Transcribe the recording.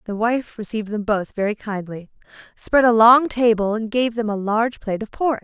The wife received them both very kindly, spread a long table, and gave them a large plate of pork.